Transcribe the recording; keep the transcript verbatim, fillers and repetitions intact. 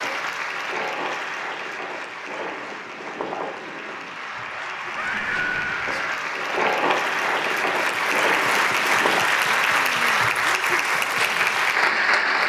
(no speech)